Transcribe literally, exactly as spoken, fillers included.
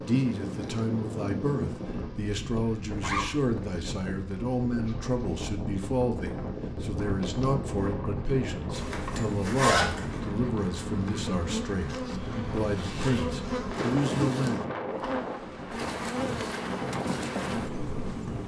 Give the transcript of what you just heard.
Indeed, at the time of thy birth, the astrologers assured thy sire that all men of trouble should befall thee, so there is naught for it but patience, till Allah deliver us from this our strait. Replied the prince, there is no man.